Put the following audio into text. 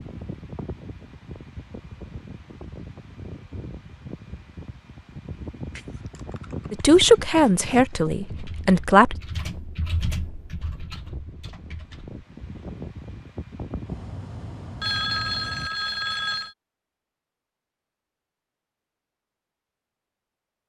The two shook hands heartily and clapped.